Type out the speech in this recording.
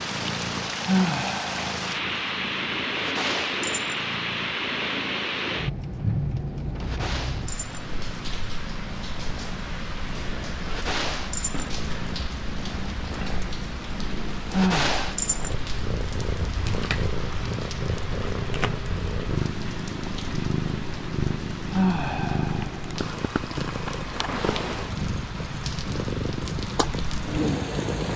(no speech)